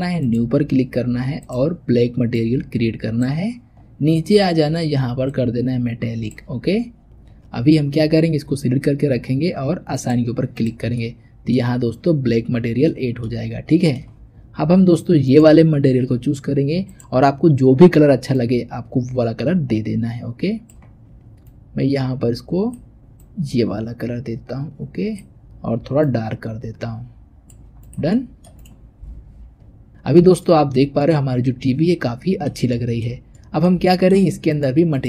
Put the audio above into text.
New पर click करना है और ब्लैक मटेरियल क्रिएट करना है। नीचे आ जाना, यहाँ पर कर देना है मेटेलिक। ओके, अभी हम क्या करेंगे, इसको सिलेक्ट करके रखेंगे और आसानी के ऊपर क्लिक करेंगे तो यहाँ दोस्तों ब्लैक मटेरियल ऐड हो जाएगा। ठीक है, अब हम दोस्तों ये वाले मटेरियल को चूज़ करेंगे और आपको जो भी कलर अच्छा लगे आपको वो वाला कलर दे देना है। ओके, मैं यहाँ पर इसको ये वाला कलर देता हूँ। ओके, और थोड़ा डार्क कर देता हूँ। डन। अभी दोस्तों आप देख पा रहे हो हमारी जो टीवी है काफ़ी अच्छी लग रही है। अब हम क्या करेंगे, इसके अंदर भी मटेरियल